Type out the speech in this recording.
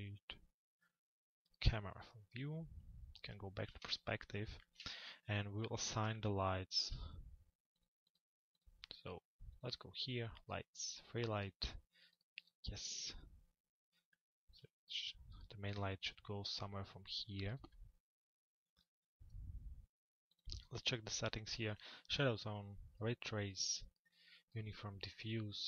camera from view, can go back to perspective, and we'll assign the lights. So let's go here, lights, free light, yes. So the main light should go somewhere from here. Let's check the settings here. Shadow zone, ray trace, uniform diffuse,